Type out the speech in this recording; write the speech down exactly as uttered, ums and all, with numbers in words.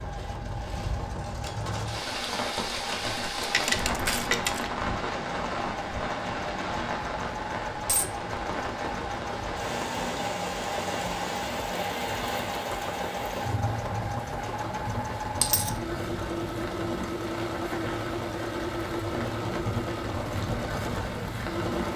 (no speech)